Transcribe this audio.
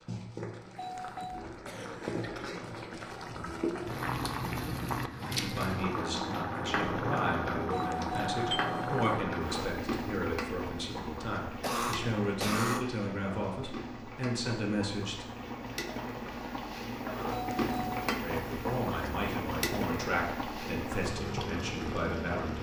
Or can you expect to hear it for a considerable time? He shall return to the telegraph office and send a message to with all my might and my former track and festive mentioned by the Baron